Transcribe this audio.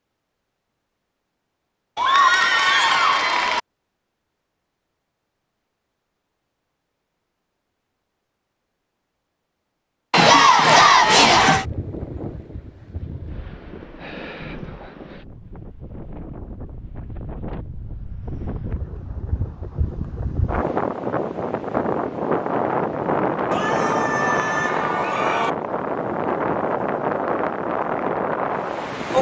(no speech)